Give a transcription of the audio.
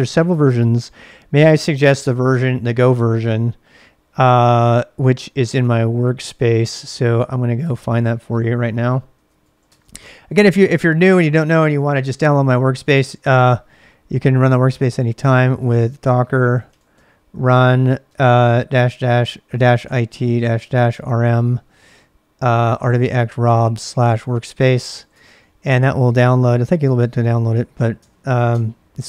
There's several versions. May I suggest the Go version, which is in my workspace. So I'm going to go find that for you right now. Again, if you're new and you don't know and you want to just download my workspace, you can run the workspace anytime with Docker run -it -rm rdvxrob/workspace, and that will download. It'll take you a little bit to download it, but it's